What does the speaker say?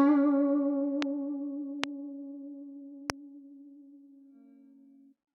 (no speech)